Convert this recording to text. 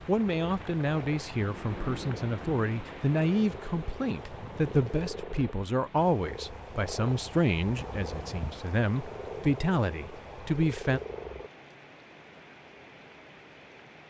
One may often nowadays hear from persons in authority the naive complaint that the best peoples are always, by some strange, as it seems to them, fatality, to be found